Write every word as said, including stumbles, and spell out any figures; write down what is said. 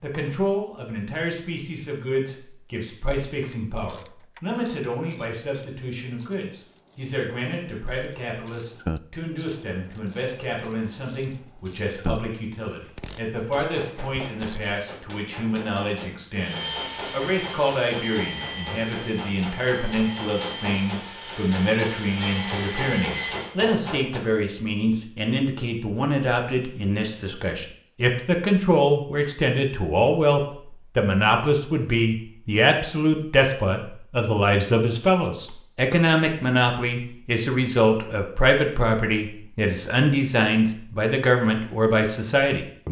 The control of an entire species of goods gives price-fixing power, limited only by substitution of goods. These are granted to private capitalists to induce them to invest capital in something which has public utility. At the farthest point in the past to which human knowledge extends, a race called Iberians inhabited the entire peninsula of Spain from the Mediterranean to the Pyrenees. Let us state the various meanings and indicate the one adopted in this discussion. If the control were extended to all wealth, the monopolist would be the absolute despot of the lives of his fellows. Economic monopoly is a result of private property that is undesigned by the government or by society.